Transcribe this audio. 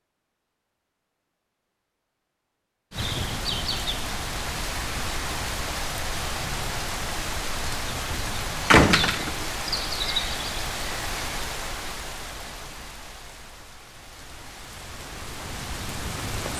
(no speech)